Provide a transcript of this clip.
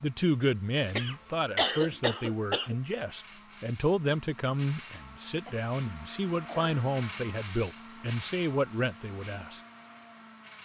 The two good men thought at first that they were in jest, and told them to come and sit down and see what fine homes they had built, and say what rent they would ask.